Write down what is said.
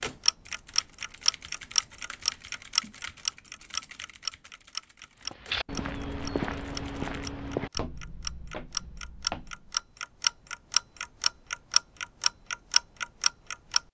(no speech)